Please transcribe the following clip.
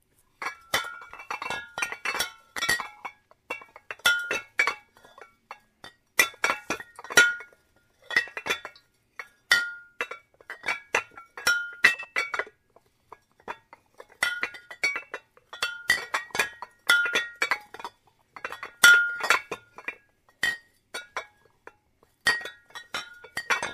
(no speech)